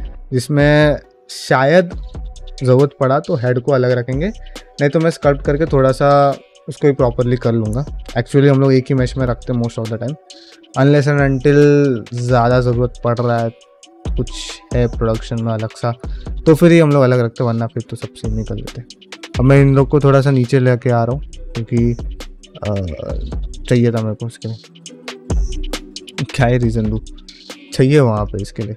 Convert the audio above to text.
जिसमें शायद ज़रूरत पड़ा तो हेड को अलग रखेंगे, नहीं तो मैं स्कल्प्ट करके थोड़ा सा उसको ही प्रॉपरली कर लूँगा। एक्चुअली हम लोग एक ही मैश में रखते हैं most of the time, unless and until ज़्यादा ज़रूरत पड़ रहा है, कुछ है प्रोडक्शन में अलग सा, तो फिर ही हम लोग अलग रखते, वरना फिर तो सब सेम निकल लेते। अब मैं इन लोग को थोड़ा सा नीचे लेके आ रहा हूँ क्योंकि चाहिए था मेरे को इसके लिए, क्या ही रीज़न दूँ, चाहिए वहाँ पे इसके लिए।